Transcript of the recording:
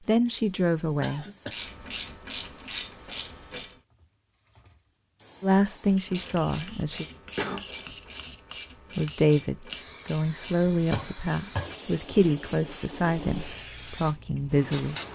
Then she drove away. Last thing she saw as she was David going slowly up the path with Kitty close beside him, talking busily.